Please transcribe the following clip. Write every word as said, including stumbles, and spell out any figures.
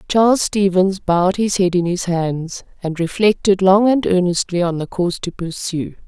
Charles Stevens bowed his head in his hands and reflected long and earnestly on the course to pursue.